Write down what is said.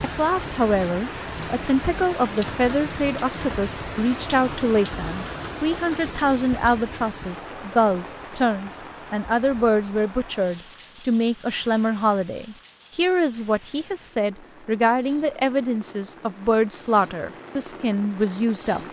At last, however, a tentacle of the feather-trade octopus reached out to Laysan. 300,000 albatrosses, gulls, terns, and other birds were butchered to make a Schlemmer holiday. Here is what he has said regarding the evidences of bird slaughter. The skin was used up.